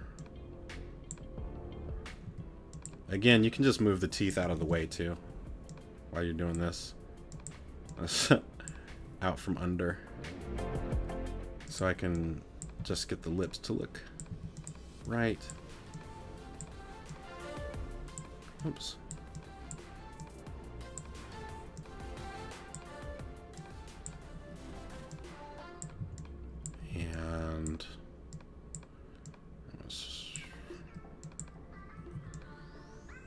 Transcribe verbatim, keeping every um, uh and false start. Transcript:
Again, you can just move the teeth out of the way too while you're doing this. Out from under. So I can just get the lips to look right. Oops. And